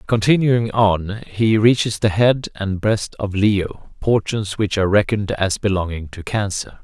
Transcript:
Continuing on, he reaches the head and breast of Leo, portions which are reckoned as belonging to Cancer.